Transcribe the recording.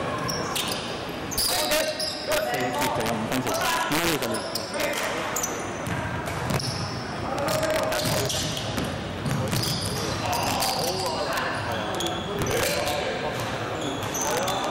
(no speech)